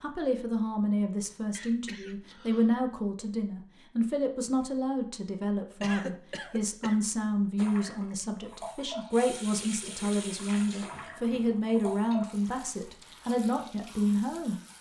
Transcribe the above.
Happily for the harmony of this first interview, they were now called to dinner, and Philip was not allowed to develop further his unsound views on the subject of fishing. Great was Mr. Tulliver's wonder, for he had made a round from Basset, and had not yet been home.